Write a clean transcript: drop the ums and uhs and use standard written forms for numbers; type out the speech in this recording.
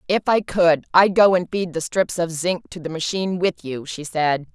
"If I could, I'd go and feed the strips of zinc to the machine with you," she said.